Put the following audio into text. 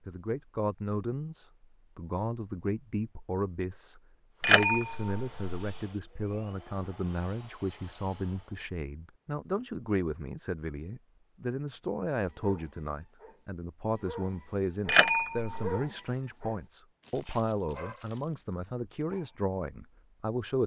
To the great god Nodens, the god of the great deep or abyss, Flavius Semillus has erected this pillar on account of the marriage which he saw beneath the shade. Now, don't you agree with me, said Villiers, that in the story I have told you tonight, and in the part this woman plays in it, there are some very strange points, all piled over, and amongst them I found a curious drawing. I will show it